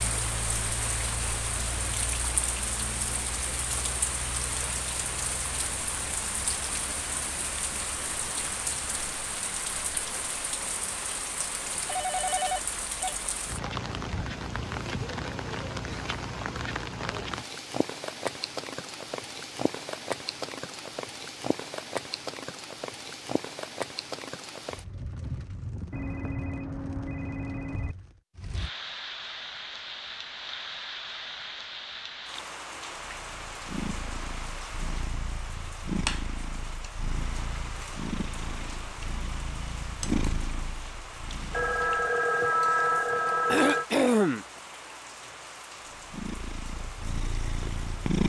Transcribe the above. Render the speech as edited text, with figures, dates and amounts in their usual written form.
(no speech)